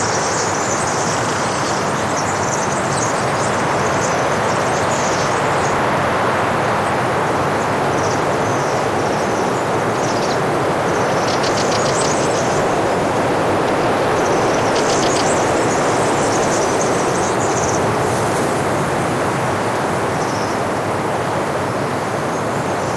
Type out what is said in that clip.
(no speech)